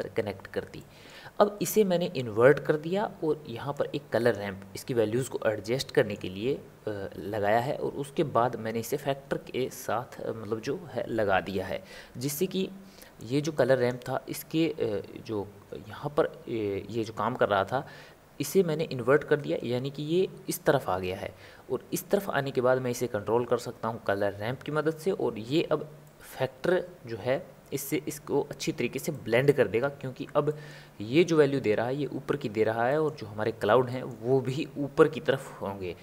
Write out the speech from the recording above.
Connect कर दी। अब इसे मैंने इन्वर्ट कर दिया और यहाँ पर एक कलर रैंप इसकी वैल्यूज़ को एडजस्ट करने के लिए लगाया है और उसके बाद मैंने इसे फैक्टर के साथ मतलब जो है लगा दिया है, जिससे कि ये जो कलर रैंप था इसके जो यहाँ पर ये जो काम कर रहा था इसे मैंने इन्वर्ट कर दिया, यानी कि ये इस तरफ आ गया है और इस तरफ आने के बाद मैं इसे कंट्रोल कर सकता हूँ कलर रैंप की मदद से और ये अब फैक्टर जो है इससे इसको अच्छी तरीके से ब्लेंड कर देगा, क्योंकि अब ये जो वैल्यू दे रहा है ये ऊपर की दे रहा है और जो हमारे क्लाउड हैं वो भी ऊपर की तरफ होंगे।